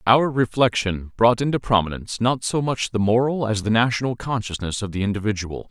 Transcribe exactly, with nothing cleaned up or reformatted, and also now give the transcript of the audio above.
Our reflection brought into prominence not so much the moral as the national consciousness of the individual.